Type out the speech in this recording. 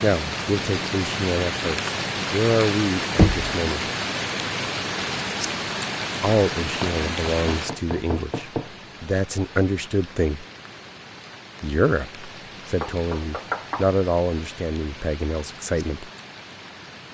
Now, we'll take Louisiana first. Where are we at this moment? All Oceania belongs to the English. That's an understood thing. Europe, said Ptolemy, not at all understanding Paganel's excitement.